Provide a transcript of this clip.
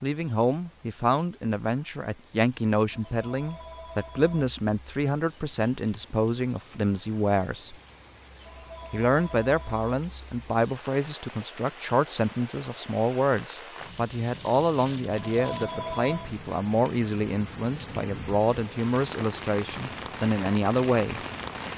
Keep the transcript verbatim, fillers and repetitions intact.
Leaving home, he found an adventure at Yankee Notion peddling that glibness meant three hundred percent in disposing of flimsy wares. He learned by their parlance and Bible phrases to construct short sentences of small words, but he had all along the idea that the plain people are more easily influenced by a broad and humorous illustration than in any other way.